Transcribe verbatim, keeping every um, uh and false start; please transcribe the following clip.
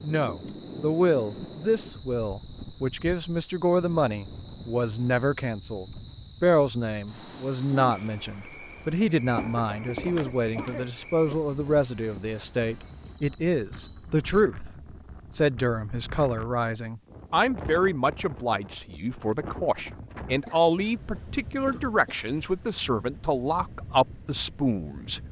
No, the will this will which gives Mister Gore the money was never cancelled. Beryl's name was not mentioned, but he did not mind, as he was waiting for the disposal of the residue of the estate. "It is the truth," said Durham, his color rising. "I'm very much obliged to you for the caution, and I'll leave particular directions with the servant to lock up the spoons.